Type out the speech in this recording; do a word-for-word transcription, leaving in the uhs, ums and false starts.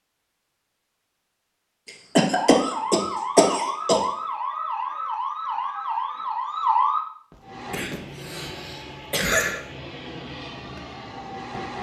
(no speech)